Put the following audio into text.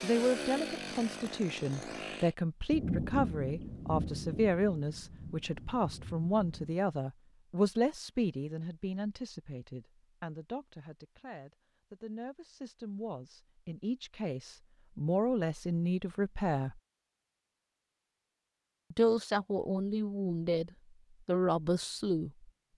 They were of delicate constitution, their complete recovery, after severe illness which had passed from one to the other, was less speedy than had been anticipated, and the doctor had declared that the nervous system was, in each case, more or less in need of repair. Those that were only wounded, the robbers slew.